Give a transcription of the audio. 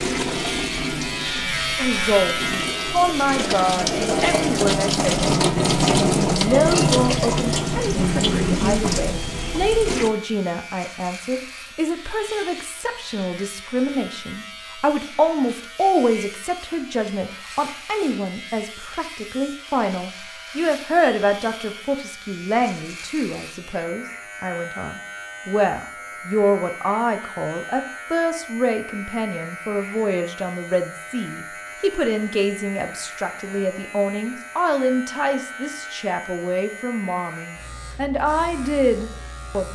Result. Oh my god, everyone I said no door opens satisfactory either way. Lady Georgina, I answered, is a person of exceptional discrimination. I would almost always accept her judgment on anyone as practically final. You have heard about Dr. Fortescue Langley too, I suppose, I went on. Well, you're what I call a first-rate companion for a voyage down the Red Sea, he put in, gazing abstractedly at the awnings. I'll entice this chap away from Mommy. And I did.